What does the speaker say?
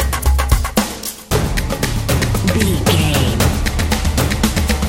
(no speech)